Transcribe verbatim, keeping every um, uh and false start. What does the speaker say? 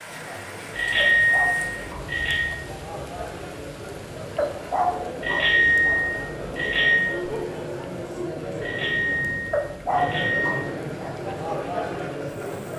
(no speech)